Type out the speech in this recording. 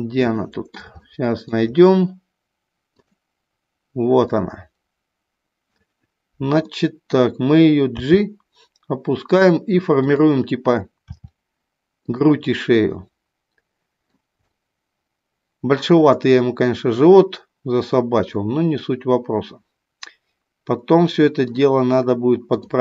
Где она тут? Сейчас найдем. Вот она. Значит так, мы ее G опускаем и формируем типа грудь и шею. Большеватый я ему, конечно, живот засобачил, но не суть вопроса. Потом все это дело надо будет подправить.